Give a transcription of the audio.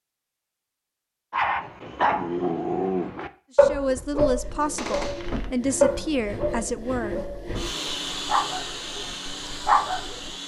To show as little as possible and disappear, as it were.